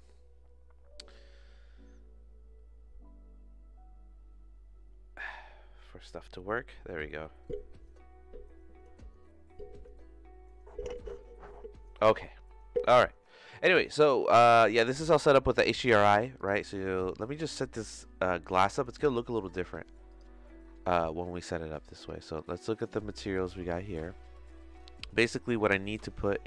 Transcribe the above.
For stuff to work. There we go. Okay. Alright. Anyway, so yeah, this is all set up with the HDRI, right? So let me just set this glass up. It's gonna look a little different when we set it up this way. So let's look at the materials we got here. Basically what I need to put